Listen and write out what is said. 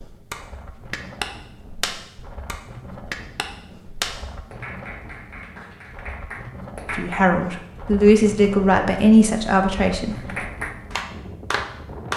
Harold. Lewis is legal right by any such arbitration.